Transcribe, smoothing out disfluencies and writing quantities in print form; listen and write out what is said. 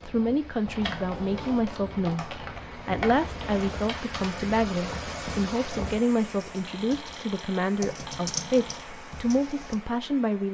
through many countries without making myself known. At last I resolved to come to Baghdad, in hopes of getting myself introduced to the commander of the faithful, to move his compassion by